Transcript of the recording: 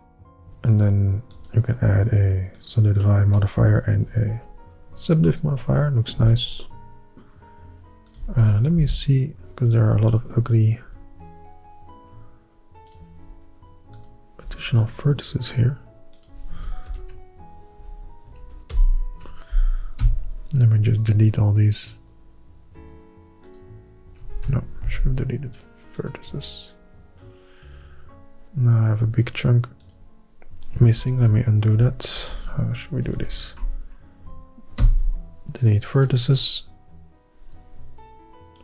And then you can add a solidify modifier and a sublift modifier. Looks nice. Let me see, because there are a lot of ugly additional vertices here. Let me just delete all these. No, I should have deleted vertices. Now I have a big chunk missing. Let me undo that. How should we do this? Delete vertices.